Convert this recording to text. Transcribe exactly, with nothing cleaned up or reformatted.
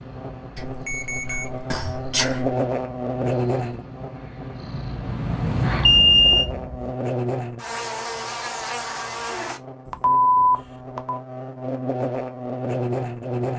(no speech)